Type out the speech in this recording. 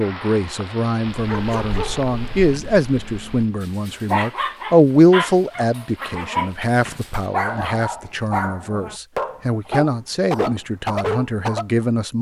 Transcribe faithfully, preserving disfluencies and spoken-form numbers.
grace of rhyme from a modern song is, as Mister Swinburne once remarked, a willful abdication of half the power and half the charm of verse. And we cannot say that Mister Todd Hunter has given us